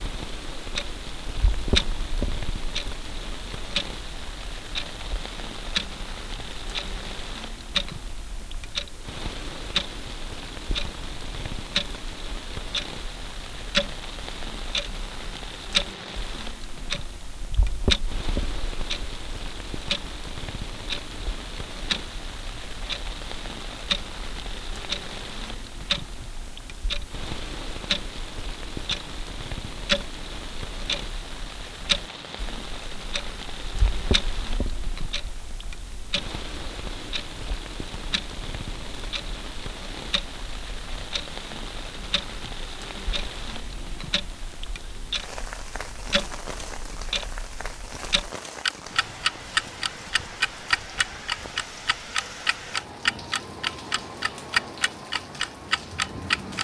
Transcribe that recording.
(no speech)